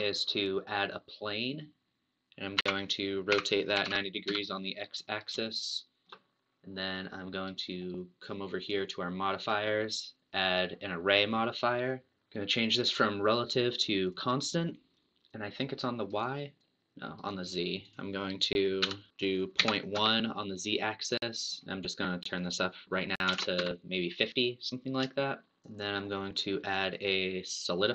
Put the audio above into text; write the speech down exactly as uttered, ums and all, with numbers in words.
is to add a plane, and I'm going to rotate that ninety degrees on the x-axis, and then I'm going to come over here to our modifiers, add an array modifier. I'm going to change this from relative to constant, and I think it's on the y, no, on the z. I'm going to do zero point one on the z-axis. I'm just going to turn this up right now to maybe fifty, something like that. And then I'm going to add a solidifier.